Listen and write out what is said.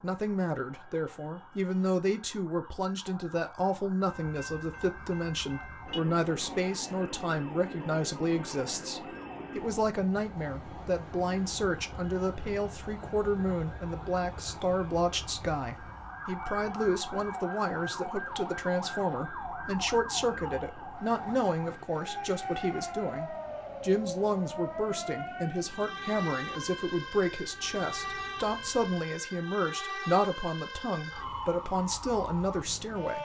Nothing mattered, therefore, even though they too were plunged into that awful nothingness of the fifth dimension, where neither space nor time recognizably exists. It was like a nightmare, that blind search under the pale three-quarter moon and the black, star-blotched sky. He pried loose one of the wires that hooked to the transformer, and short-circuited it, not knowing, of course, just what he was doing. Jim's lungs were bursting, and his heart hammering as if it would break his chest, stopped suddenly as he emerged, not upon the tongue, but upon still another stairway.